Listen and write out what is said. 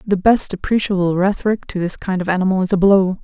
The best appreciable rhetoric to this kind of animal is a blow.